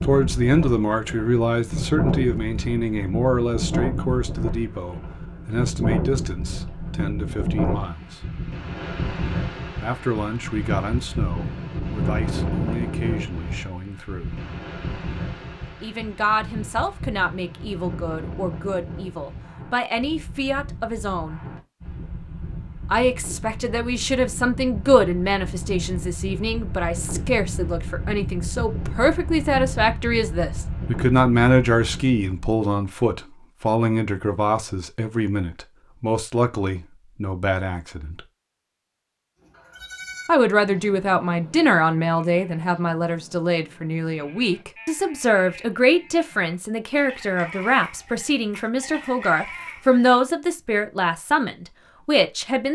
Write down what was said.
Towards the end of the march, we realized the certainty of maintaining a more or less straight course to the depot and estimate distance 10 to 15 miles. After lunch, we got on snow, with ice only occasionally showing through. Even God himself could not make evil good or good evil by any fiat of his own. I expected that we should have something good in manifestations this evening, but I scarcely looked for anything so perfectly satisfactory as this. We could not manage our ski and pulled on foot, falling into crevasses every minute. Most luckily, no bad accident. I would rather do without my dinner on mail day than have my letters delayed for nearly a week. This observed a great difference in the character of the raps proceeding from Mr. Hogarth from those of the spirit last summoned, which had been